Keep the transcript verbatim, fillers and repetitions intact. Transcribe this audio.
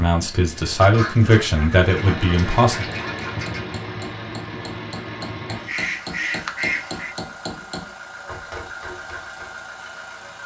announced his decided conviction that it would be impossible.